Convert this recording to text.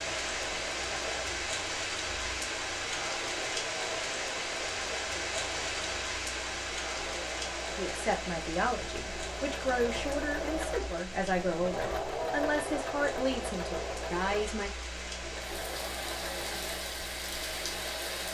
He accepts my theology, which grows shorter and simpler as I grow older, unless his heart leads him to it. Guys, my